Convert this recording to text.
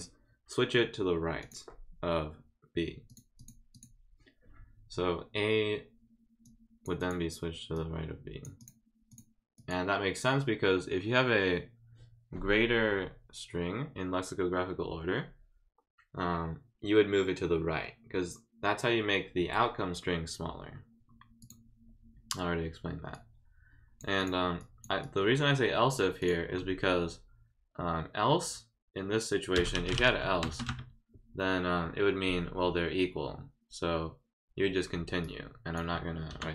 switch it to the right of B. So A would then be switched to the right of B. And that makes sense because if you have a greater string in lexicographical order, you would move it to the right because that's how you make the outcome string smaller. I already explained that. And the reason I say else if here is because else in this situation, if you had else, then it would mean, well, they're equal. So you would just continue, and I'm not gonna write